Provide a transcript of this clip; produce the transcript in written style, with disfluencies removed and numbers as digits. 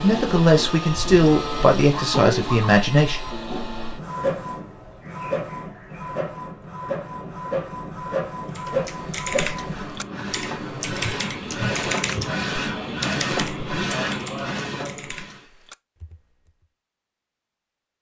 Nevertheless, we can still, by the exercise of the imagination,